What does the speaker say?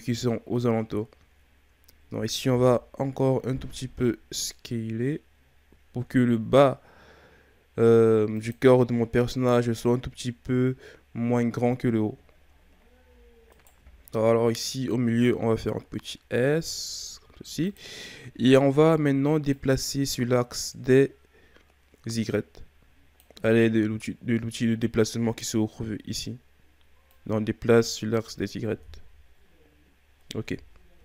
qui sont aux alentours. Donc ici on va encore un tout petit peu scaler pour que le bas du corps de mon personnage soit un tout petit peu moins grand que le haut. Alors ici au milieu on va faire un petit S comme ceci et on va maintenant déplacer sur l'axe des Y à l'aide de l'outil de déplacement qui se retrouve ici. Donc on déplace sur l'axe des Y. Ok.